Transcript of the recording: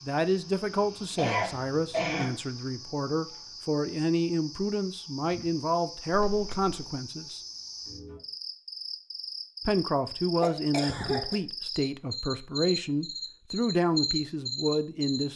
"That is difficult to say, Cyrus," answered the reporter, "for any imprudence might involve terrible consequences." Pencroft, who was in a complete state of perspiration, threw down the pieces of wood in